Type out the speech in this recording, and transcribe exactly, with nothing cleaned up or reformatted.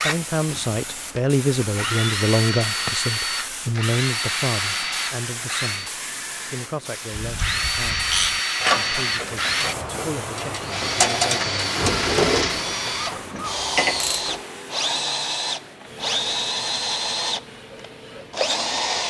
Having found the site, barely visible at the end of the long gap, he said, "In the name of the Father, and of the Son." In the Cossack way, left and it's full of the checkpoint.